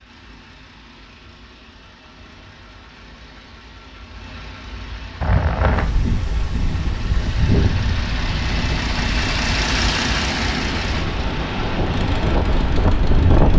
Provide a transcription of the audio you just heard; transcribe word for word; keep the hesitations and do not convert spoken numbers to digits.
(no speech)